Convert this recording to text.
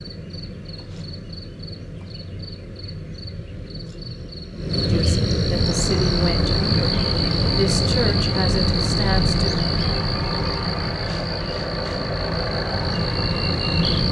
That the city went under. This church as it stands today.